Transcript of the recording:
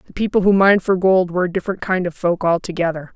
The people who mined for gold were a different kind of folk altogether.